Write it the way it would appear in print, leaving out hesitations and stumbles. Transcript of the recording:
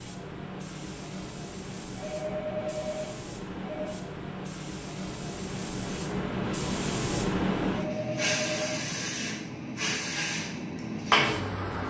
(no speech)